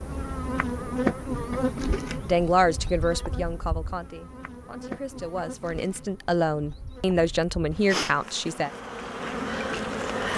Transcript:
Danglars to converse with young Cavalcanti. Monte Cristo was for an instant alone. "Those gentlemen here, Count," she said.